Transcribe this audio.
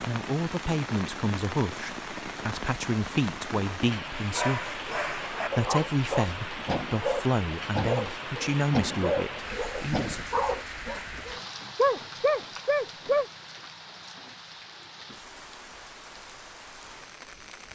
Now all the pavement comes a-hush, as pattering feet wade deep in slush, that every Feb doth flow and ebb. But you know Mr. Rabbit, he doesn't.